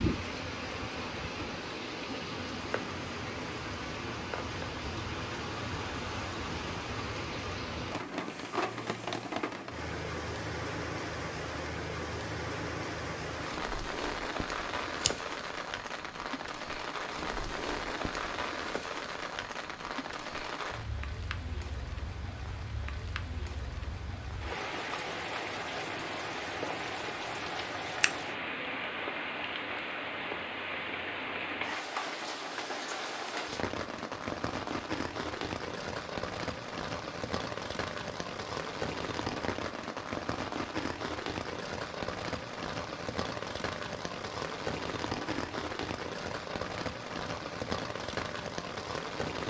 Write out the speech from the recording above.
(no speech)